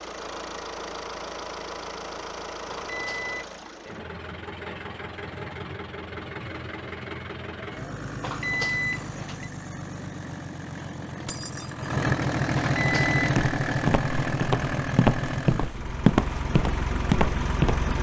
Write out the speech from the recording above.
(no speech)